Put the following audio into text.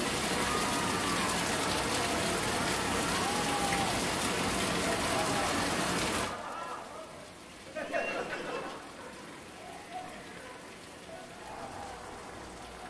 (no speech)